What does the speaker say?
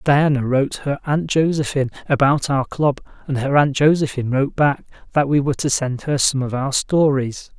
Diana wrote her Aunt Josephine about our club, and her Aunt Josephine wrote back that we were to send her some of our stories.